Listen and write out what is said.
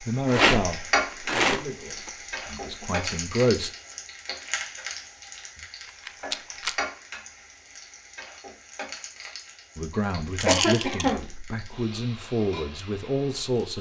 The Maréchal was quite engrossed. The ground without looking backwards and forwards with all sorts of